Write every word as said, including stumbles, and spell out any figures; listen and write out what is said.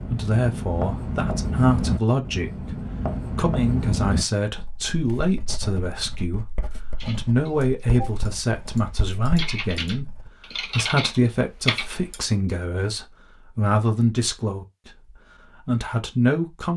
and therefore that art of logic, coming, as I said, too late to the rescue, and no way able to set matters right again, has had the effect of fixing errors rather than disclosed, and had no